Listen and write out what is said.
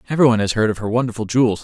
Everyone has heard of her wonderful jewels.